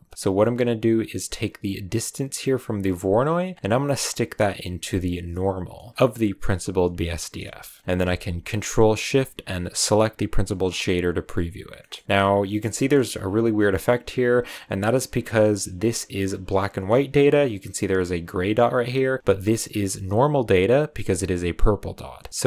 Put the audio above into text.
So what I'm going to do is take the distance here from the Voronoi, and I'm going to stick that into the normal of the principled BSDF. And then I can Control-Shift and select the principled shader to preview it. Now you can see there's a really weird effect here, and that is because this is black and white data. You can see there is a gray dot right here, but this is normal data because it is a purple dot. So